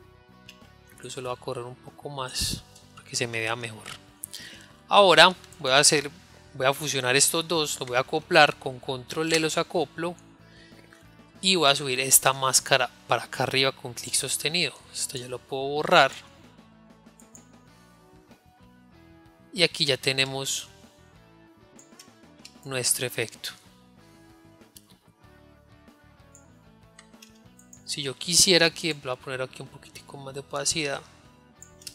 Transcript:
Incluso lo voy a correr un poco más para que se me vea mejor. Ahora voy a fusionar estos dos, los voy a acoplar, con control L los acoplo y voy a subir esta máscara para acá arriba con clic sostenido. Esto ya lo puedo borrar y aquí ya tenemos nuestro efecto. Si yo quisiera que, voy a poner aquí un poquitico más de opacidad,